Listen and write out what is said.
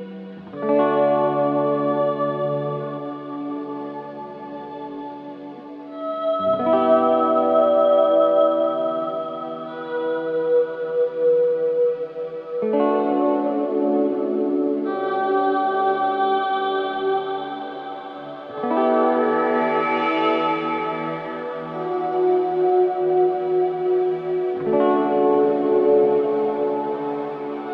(no speech)